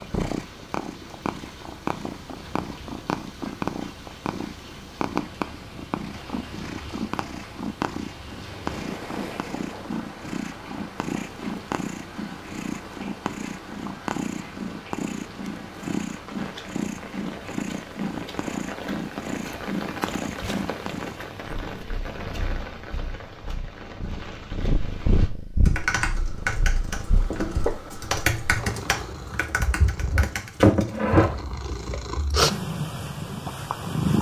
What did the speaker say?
(no speech)